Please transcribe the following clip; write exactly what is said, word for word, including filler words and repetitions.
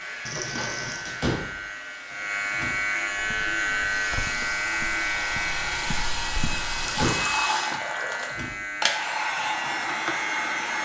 (no speech)